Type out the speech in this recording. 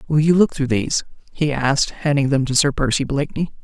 "Will you look through these?" he asked, handing them to Sir Percy Blakeney.